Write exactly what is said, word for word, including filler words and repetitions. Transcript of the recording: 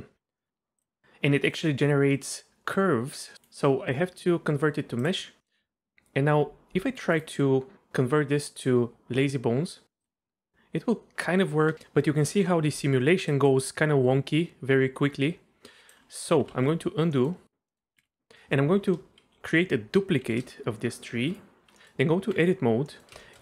And it actually generates curves. So I have to convert it to mesh. And now if I try to convert this to lazy bones, it will kind of work, but you can see how the simulation goes kind of wonky very quickly. So I'm going to undo, and I'm going to create a duplicate of this tree, then go to edit mode,